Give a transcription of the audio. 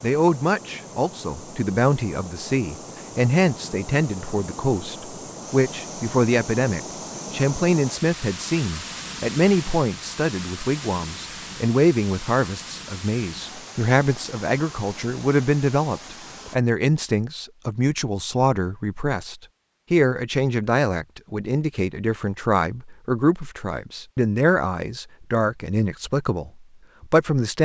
They owed much, also, to the bounty of the sea, and hence they tended toward the coast, which, before the epidemic, Champlain and Smith had seen, at many points studded with wigwams and waving with harvests of maize. Their habits of agriculture would have been developed, and their instincts of mutual slaughter repressed. Here a change of dialect would indicate a different tribe or group of tribes, in their eyes dark and inexplicable. But from the